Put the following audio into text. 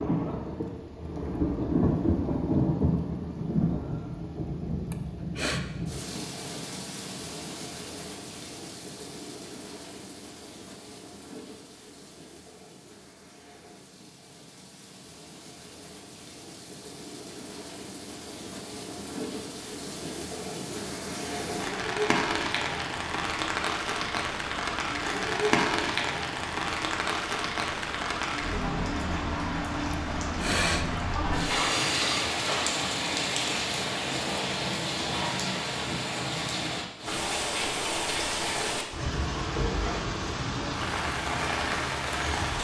(no speech)